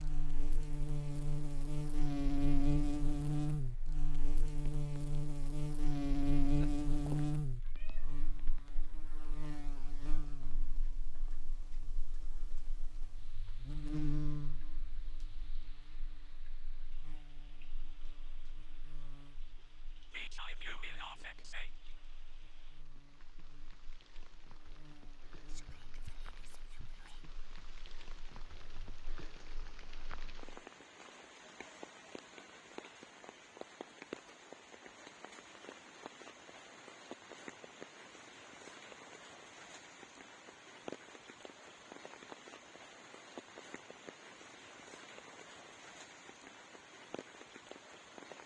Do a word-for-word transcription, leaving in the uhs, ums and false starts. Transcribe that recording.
(no speech)